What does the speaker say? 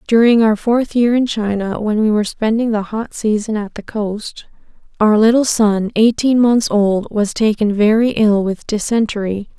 During our 4th year in China, when we were spending the hot season at the coast, our little son, 18 months old, was taken very ill with dysentery.